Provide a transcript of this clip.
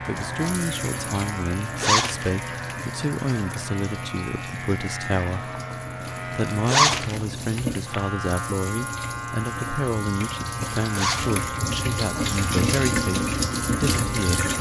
It was during a short time when, so to speak, the two owned the soliditude of the British Tower, that Miles told his friend of his father's outlawry, and of the peril in which the family stood should that with their very teeth disappeared.